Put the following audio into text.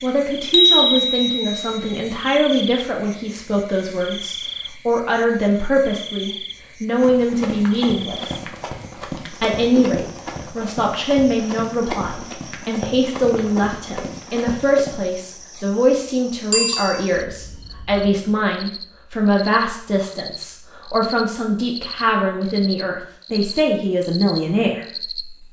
Whether Kutuzov was thinking of something entirely different when he spoke those words, or uttered them purposely, knowing them to be meaningless. At any rate, Rostopchín made no reply and hastily left him. In the first place, the voice seemed to reach our ears, at least mine, from a vast distance, or from some deep cavern within the earth. "They say he is a millionaire."